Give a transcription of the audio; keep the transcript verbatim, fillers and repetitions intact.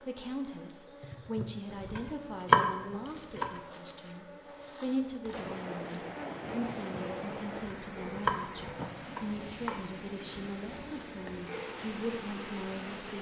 The Countess, when she had identified them and laughed at their questions, went into the dining room, consulted and consented to their marriage, whom he threatened that if she molested Sonia, he would at once marry her sister.